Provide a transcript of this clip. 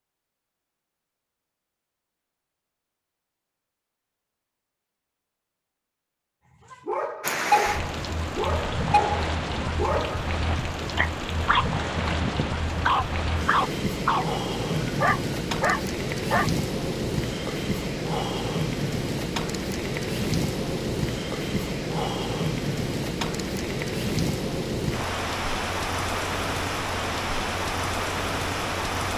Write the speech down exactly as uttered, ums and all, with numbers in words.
(no speech)